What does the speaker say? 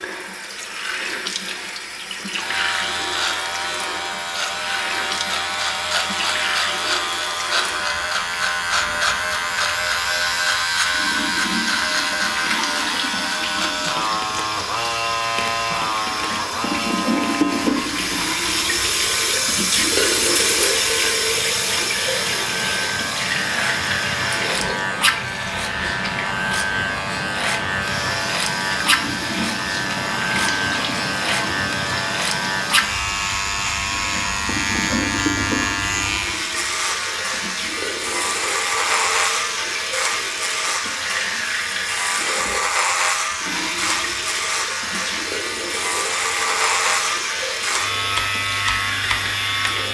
(no speech)